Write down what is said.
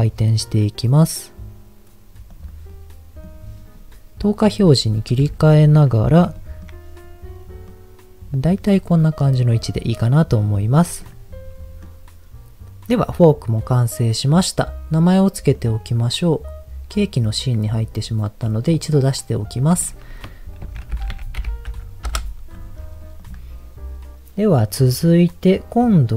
回転していきます。10日表示に切り替えながら、だいたいこんな感じの位置でいいかなと思います。ではフォークも完成しました。名前を付けておきましょう。ケーキのシーンに入ってしまったので一度出しておきます。では続いて今度